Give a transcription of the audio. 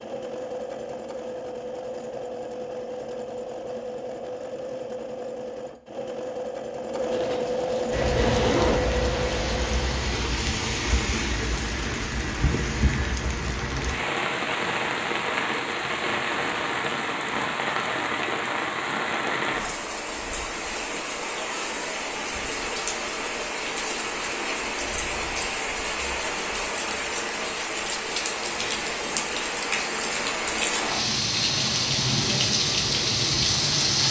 (no speech)